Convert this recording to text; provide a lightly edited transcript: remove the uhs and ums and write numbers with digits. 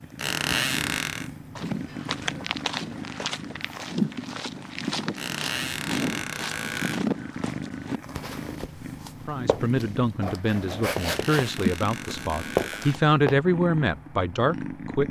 Surprise permitted Duncan to bend his looking curiously about the spot. He found it everywhere met by dark, quick